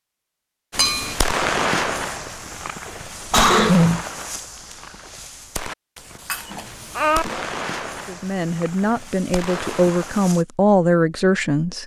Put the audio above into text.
His men had not been able to overcome with all their exertions.